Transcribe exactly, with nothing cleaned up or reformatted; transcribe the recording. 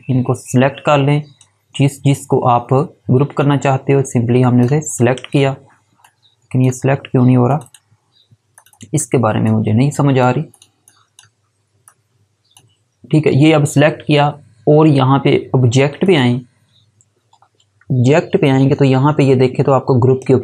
इनको सिलेक्ट कर लें। जिस जिसको आप ग्रुप करना चाहते हो सिंपली हमने उसे सिलेक्ट किया, लेकिन ये सिलेक्ट क्यों नहीं हो रहा इसके बारे में मुझे नहीं समझ आ रही। ठीक है, ये अब सिलेक्ट किया और यहाँ पे ऑब्जेक्ट पे आए, ऑब्जेक्ट पे आएंगे तो यहाँ पे ये देखें तो आपको ग्रुप की